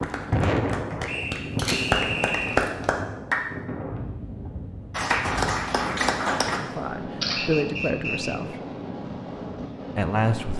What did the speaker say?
Billy declared to herself. At last, with